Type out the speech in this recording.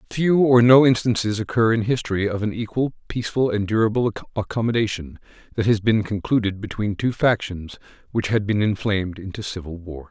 Few or no instances occur in history of an equal, peaceful, and durable accommodation that has been concluded between two factions which had been inflamed into civil war.